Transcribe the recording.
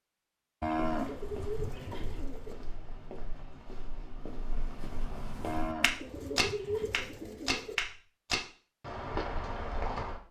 (no speech)